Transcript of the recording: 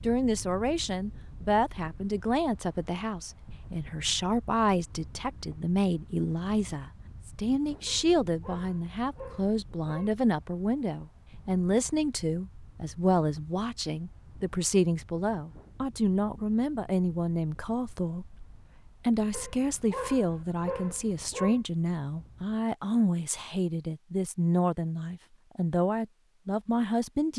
During this oration, Beth happened to glance up at the house, and her sharp eyes detected the maid, Eliza, standing shielded behind the half-closed blind of an upper window, and listening to, as well as watching, the proceedings below. "I do not remember anyone named Calthorpe, and I scarcely feel that I can see a stranger now. I always hated it, this northern life, and though I love my husband